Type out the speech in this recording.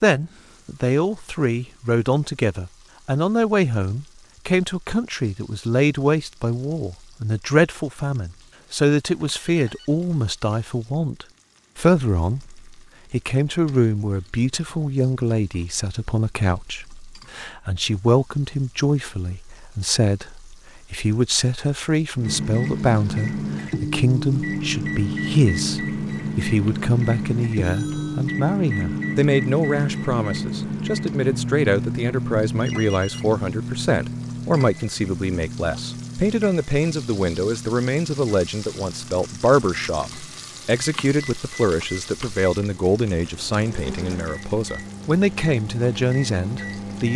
Then they all three rode on together, and on their way home came to a country that was laid waste by war and a dreadful famine, so that it was feared all must die for want. Further on, he came to a room where a beautiful young lady sat upon a couch, and she welcomed him joyfully and said, if he would set her free from the spell that bound her, the kingdom should be his, if he would come back in a year and marry her. They made no rash promises, just admitted straight out that the enterprise might realize 400%, or might conceivably make less. Painted on the panes of the window is the remains of a legend that once spelt barber shop, executed with the flourishes that prevailed in the golden age of sign painting in Mariposa. When they came to their journey's end,